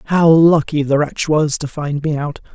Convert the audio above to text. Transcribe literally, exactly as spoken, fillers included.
How lucky the wretch was to find me out.